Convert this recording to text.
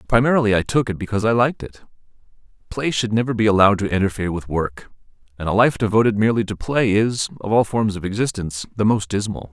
Primarily, I took it because I liked it. Play should never be allowed to interfere with work, and a life devoted merely to play is, of all forms of existence, the most dismal.